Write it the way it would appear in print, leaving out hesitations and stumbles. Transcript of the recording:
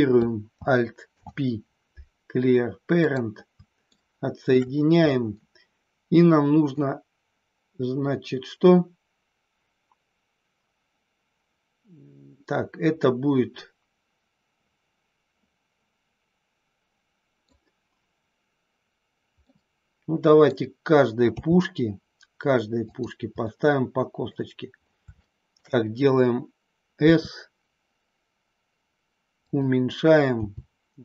Копируем Alt-P, Clear Parent, отсоединяем. И нам нужно, значит, что? Так, это будет ну давайте к каждой пушке поставим по косточке. Так, делаем S, уменьшаем